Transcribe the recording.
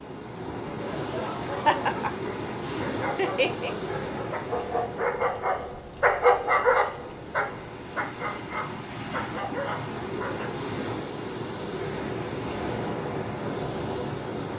(no speech)